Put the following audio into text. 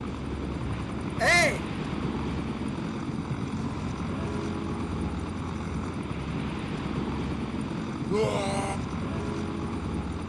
Hey!